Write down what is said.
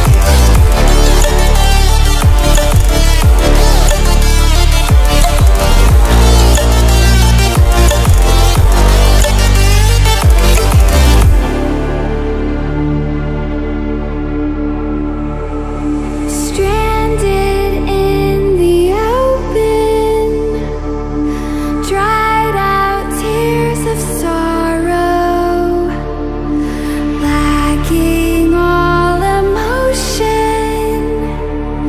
(no speech)